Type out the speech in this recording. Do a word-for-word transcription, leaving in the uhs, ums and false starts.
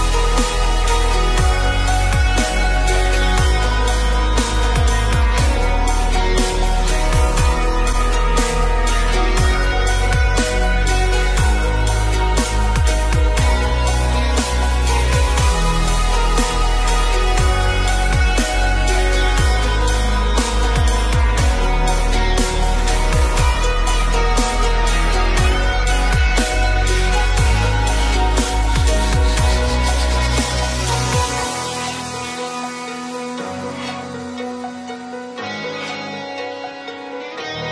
(no speech)